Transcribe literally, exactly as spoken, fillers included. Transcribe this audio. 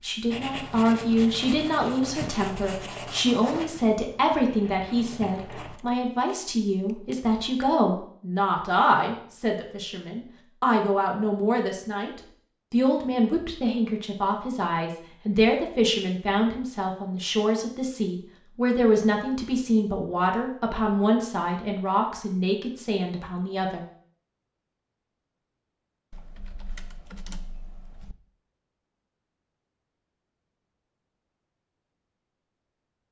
She did not argue, she did not lose her temper, she only said to everything that he said, "My advice to you is that you go." "Not I," said the fisherman, "I go out no more this night." The old man whipped the handkerchief off his eyes, and there the fisherman found himself on the shores of the sea, where there was nothing to be seen but water upon one side and rocks and naked sand upon the other.